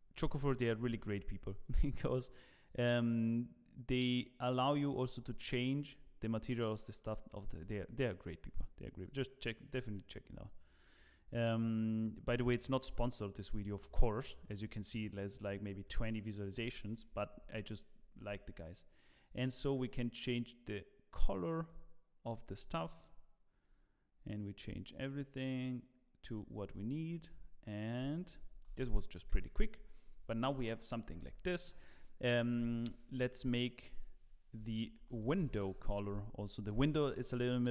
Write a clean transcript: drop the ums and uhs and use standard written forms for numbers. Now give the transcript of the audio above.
Chocofor, they are really great people because they allow you also to change the materials, the stuff of they are great people. They are great. Just definitely check it out. By the way, it's not sponsored, this video, of course. As you can see, there's like maybe 20 visualizations, but I just like the guys. And so we can change the color of the stuff, and we change everything to what we need. And this was just pretty quick, but now we have something like this. Let's make the window color also. The window is a little bit